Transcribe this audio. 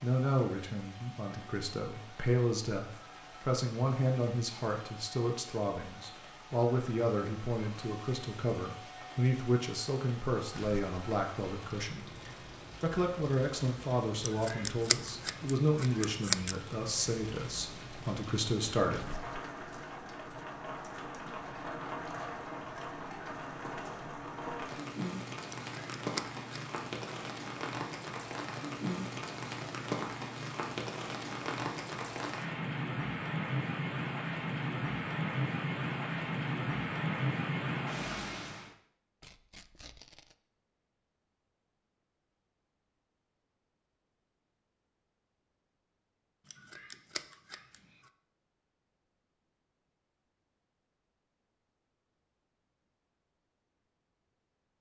"No, no," returned Monte Cristo, pale as death, pressing one hand on his heart to still its throbbings, while with the other he pointed to a crystal cover, beneath which a silken purse lay on a black velvet cushion. "Recollect what our excellent father so often told us. It was no Englishman that thus saved us." Monte Cristo started.